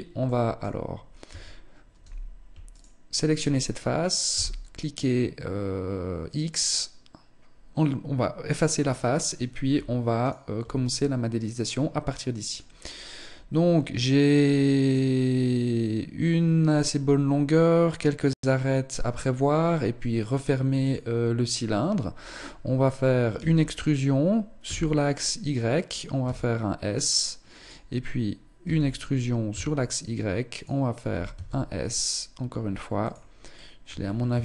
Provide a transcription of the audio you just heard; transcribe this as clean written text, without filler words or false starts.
On va alors sélectionner cette face, cliquer X, on va effacer la face et puis on va commencer la modélisation à partir d'ici. Donc j'ai une assez bonne longueur, quelques arêtes à prévoir et puis refermer le cylindre. On va faire une extrusion sur l'axe Y, on va faire un S et puis une extrusion sur l'axe Y, on va faire un S encore une fois. Je l'ai à mon avis